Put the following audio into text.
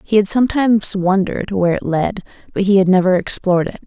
He had sometimes wondered where it led, but he had never explored it.